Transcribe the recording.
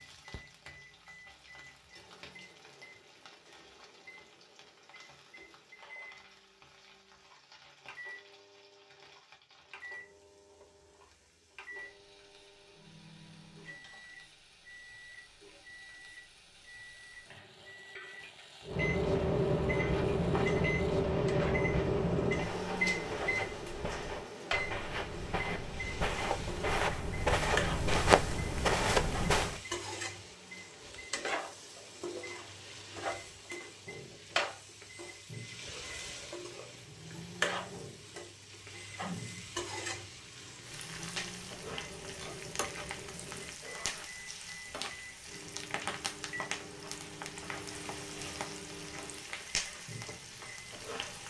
(no speech)